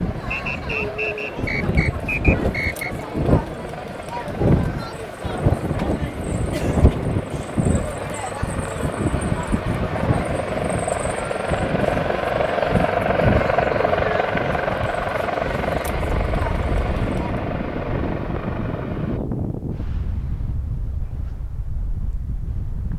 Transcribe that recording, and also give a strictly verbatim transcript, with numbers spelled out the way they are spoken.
(no speech)